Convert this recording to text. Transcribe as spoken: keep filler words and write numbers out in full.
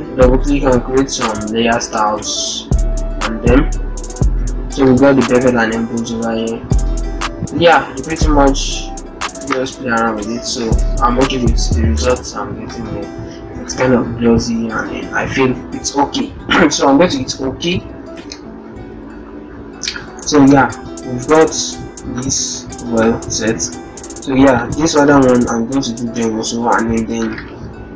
double click and create some layer styles on them. So we got the bevel and emboss over here. Yeah, you pretty much just play around with it. So I'm okay with the results I'm getting here. It's kind of glossy and I feel it's okay. So I'm going to hit okay. So yeah, we've got this well set. So yeah, this other one I'm going to do them also, and then